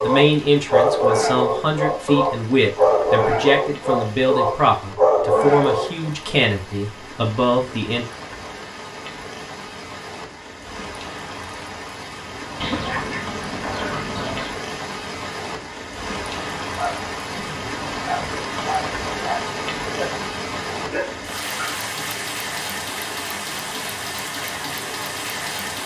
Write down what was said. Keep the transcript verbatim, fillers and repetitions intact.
The main entrance was some hundred feet in width and projected from the building proper to form a huge canopy above the entrance.